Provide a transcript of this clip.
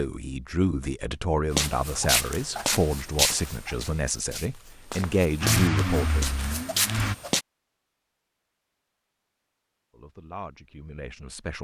He drew the editorial and other salaries, forged what signatures were necessary, engaged new reporters. Of the large accumulation of special